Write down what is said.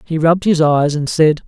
He rubbed his eyes and said,